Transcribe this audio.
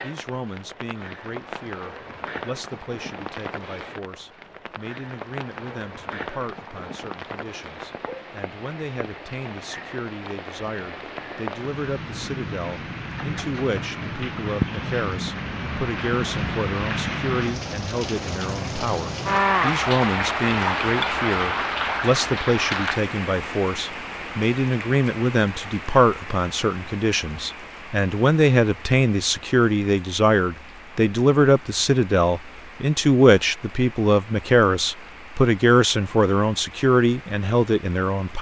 These Romans, being in great fear, lest the place should be taken by force, made an agreement with them to depart upon certain conditions. And when they had obtained the security they desired, they delivered up the citadel, into which the people of Machaerus put a garrison for their own security and held it in their own power. These Romans, being in great fear, lest the place should be taken by force, made an agreement with them to depart upon certain conditions. And when they had obtained the security they desired, they delivered up the citadel, into which the people of Machaerus put a garrison for their own security and held it in their own power.